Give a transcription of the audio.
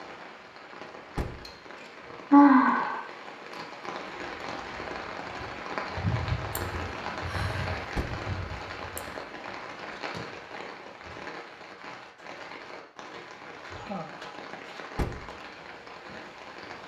(no speech)